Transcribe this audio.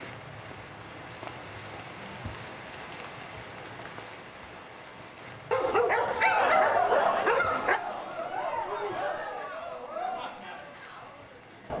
(no speech)